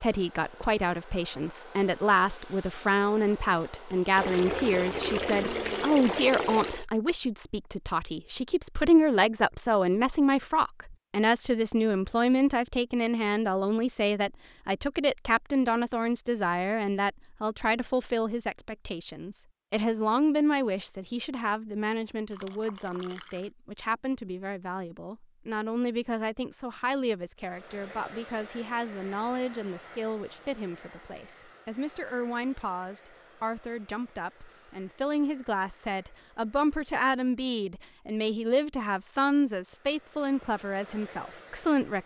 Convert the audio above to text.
Hetty got quite out of patience, and at last, with a frown and pout and gathering tears, she said, "Oh, dear aunt, I wish you'd speak to Totty. She keeps putting her legs up so and messing my frock. And as to this new employment I've taken in hand, I'll only say that I took it at Captain Donnithorne's desire, and that I'll try to fulfill his expectations. It has long been my wish that he should have the management of the woods on the estate, which happen to be very valuable, not only because I think so highly of his character, but because he has the knowledge and the skill which fit him for the place." As Mr. Irwine paused, Arthur jumped up, and filling his glass said, "A bumper to Adam Bede, and may he live to have sons as faithful and clever as himself." "Excellent